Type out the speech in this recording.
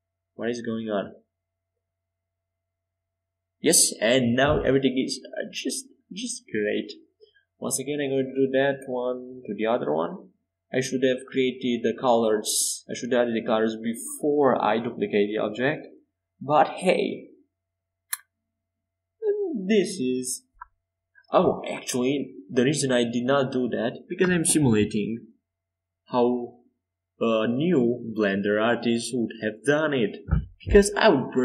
What is going on? Yes, and now everything is just great. Once again, I'm going to do that one to the other one. I should have created the colors. I should have added the colors before I duplicate the object. But hey, this is... Oh, actually, the reason I did not do that, because I'm simulating how a new Blender artist would have done it. Because I would